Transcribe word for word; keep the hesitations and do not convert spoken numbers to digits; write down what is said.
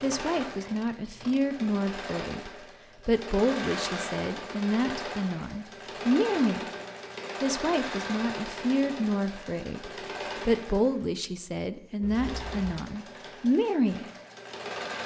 His wife was not afeard nor afraid, but boldly she said, and that anon, Near me. His wife was not afeard nor afraid, but boldly she said, and that anon, Mary.